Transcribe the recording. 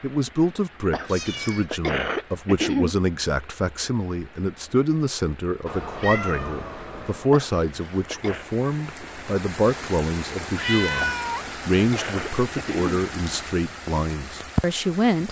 It was built of brick like its original, of which it was an exact facsimile, and it stood in the center of a quadrangle, the four sides of which were formed by the bark dwellings of the Hurons, ranged with perfect order in straight lines. Where she went,